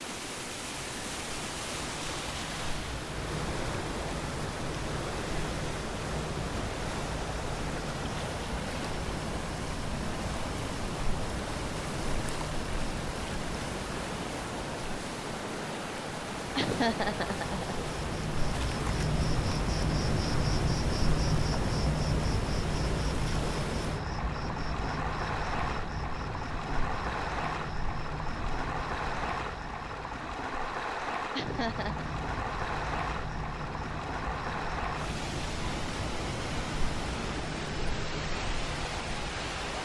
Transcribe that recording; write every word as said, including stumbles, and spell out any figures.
(no speech)